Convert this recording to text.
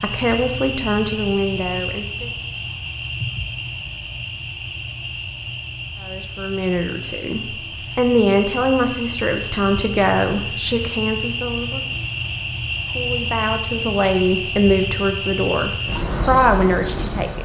I carelessly turned to the window and stood for a minute or two. And then, telling my sister it was time to go, shook hands with the little boy, bowed to the lady, and moved towards the door. Cry when urged to take it.